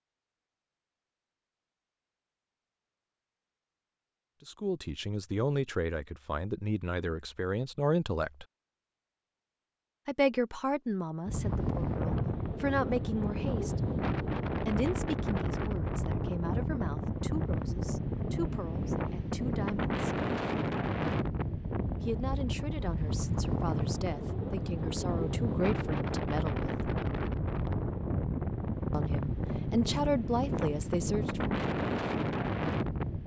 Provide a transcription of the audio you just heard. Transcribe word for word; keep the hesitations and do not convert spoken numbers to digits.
School teaching is the only trade I could find that need neither experience nor intellect. I beg your pardon, Mamma, said the poor girl, for not making more haste. And in speaking these words there came out of her mouth two roses, two pearls, and two diamonds. He had not intruded on her since her father's death, thinking her sorrow too great for him to meddle with. On him, and chattered blithely as they searched for him.